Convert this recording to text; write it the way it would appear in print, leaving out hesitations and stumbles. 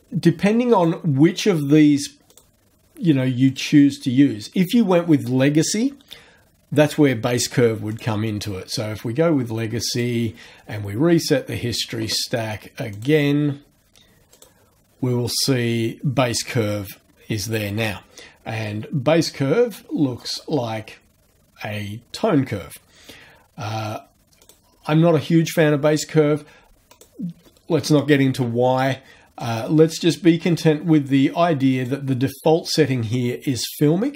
depending on which of these, you choose to use. If you went with legacy, that's where base curve would come into it. So if we go with legacy and we reset the history stack again, we will see base curve is there now. And base curve looks like a tone curve. I'm not a huge fan of base curve. Let's not get into why. Let's just be content with the idea that the default setting here is filmic.